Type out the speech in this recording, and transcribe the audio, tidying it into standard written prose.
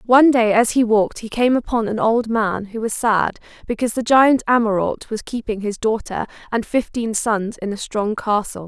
One day as he walked, he came upon an old man who was sad because the giant Amarant was keeping his daughter and 15 sons in a strong castle.